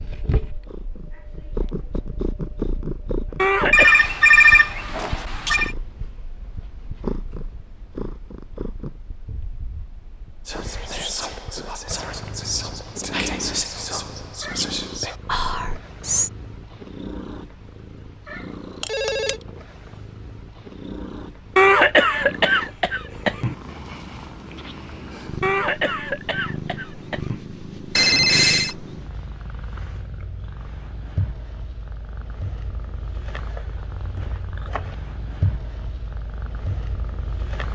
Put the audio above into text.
(no speech)